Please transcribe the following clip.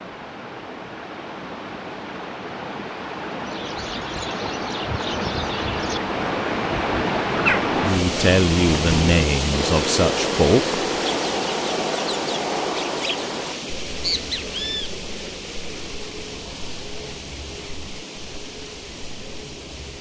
We tell you the names of such folk.